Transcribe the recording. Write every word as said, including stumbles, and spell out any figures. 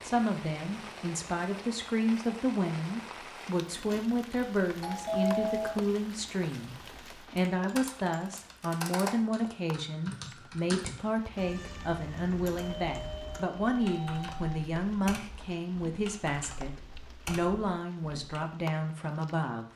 Some of them, in spite of the screams of the women, would swim with their burdens into the cooling stream, and I was thus, on more than one occasion, made to partake of an unwilling bath. But one evening, when the young monk came with his basket, no line was dropped down from above.